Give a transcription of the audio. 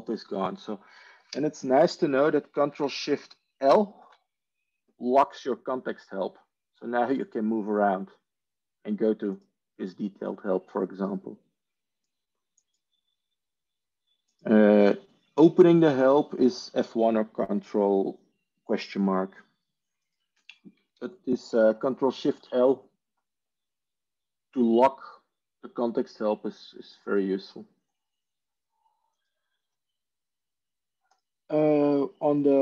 is gone. So, and it's nice to know that Ctrl-Shift-L locks your context help. So now you can move around and go to this detailed help, for example. Opening the help is F1 or Ctrl ? It is Ctrl-Shift-L to lock the context help is very useful. On the